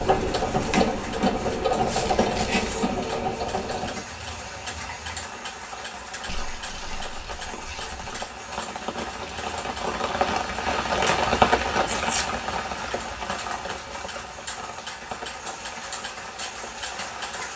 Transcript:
(no speech)